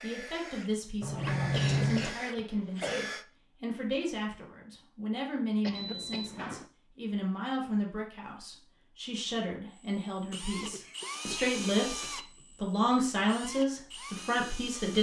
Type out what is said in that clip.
The effect of this piece of dialogue was entirely convincing, and for days afterwards, whenever Minnie meant the senseless, even a mile from the brick house, she shuddered and held her peace. Straight lips, the long silences, the front piece that didn't